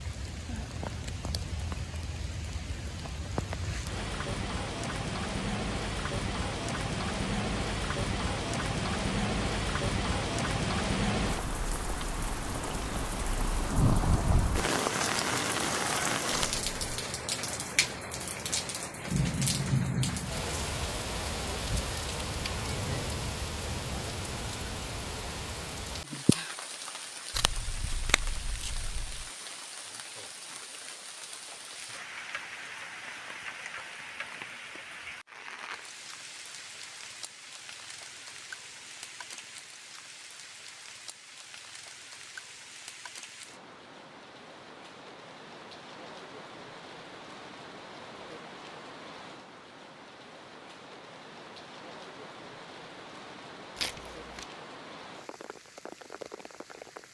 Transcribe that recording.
(no speech)